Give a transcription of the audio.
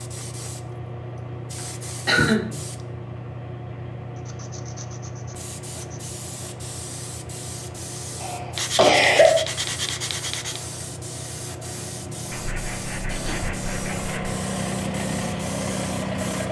(no speech)